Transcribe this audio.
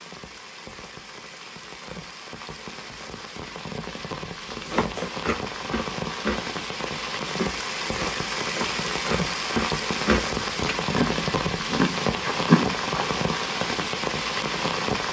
(no speech)